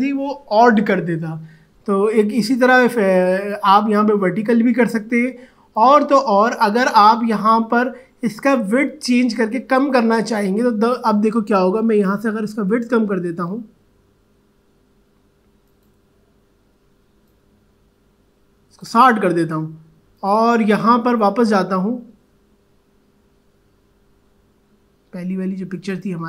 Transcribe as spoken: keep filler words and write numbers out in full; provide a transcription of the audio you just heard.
थी वो ऑड कर देता। तो एक इसी तरह आप यहाँ पे वर्टिकल भी कर सकते हैं। और तो और अगर आप यहाँ पर इसका विड्थ चेंज करके कम करना चाहेंगे तो अब देखो क्या होगा, मैं यहाँ से अगर इसका विड्थ कम कर देता हूँ, इसको साठ कर देता हूँ और यहाँ पर वापस जाता हूँ, पहली वाली जो पिक्चर थी हमारी